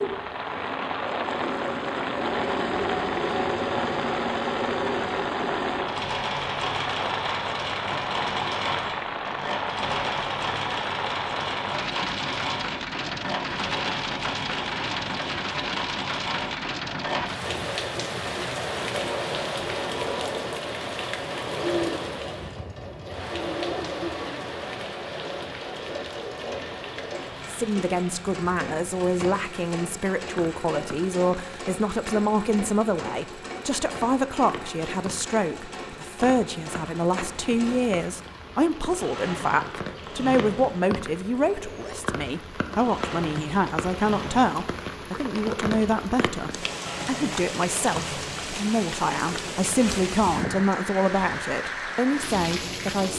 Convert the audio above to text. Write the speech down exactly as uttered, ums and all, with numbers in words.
Sinned against good manners, or is lacking in spiritual qualities, or is not up to the mark in some other way. Just at five o'clock she had had a stroke, the third she has had in the last two years. I am puzzled, in fact, to know with what motive you wrote all this to me. How much money he has I cannot tell. I think you ought to know that better. I would do it myself. You know what I am. I simply can't, and that's all about it. Only say that I